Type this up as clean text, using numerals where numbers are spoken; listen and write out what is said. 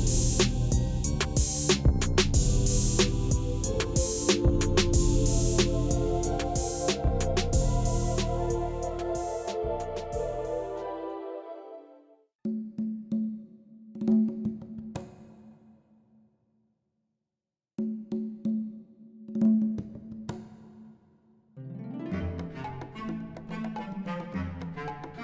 (no speech)